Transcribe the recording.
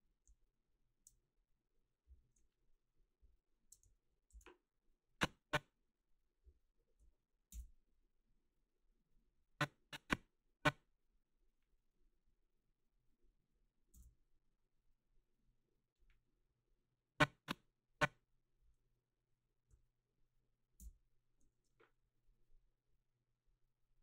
(no speech)